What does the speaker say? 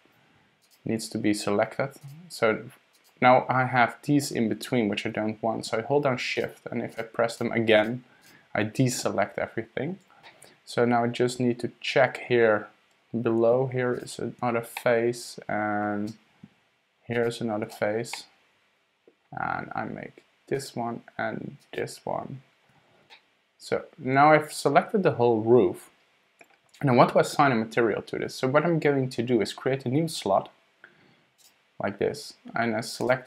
needs to be selected. So now I have these in between, which I don't want. So I hold down Shift, and if I press them again, I deselect everything. So now I just need to check here below. Here is another face, and here's another face. And I make this one and this one. So now I've selected the whole roof. And I want to assign a material to this. So what I'm going to do is create a new slot, like this. And I select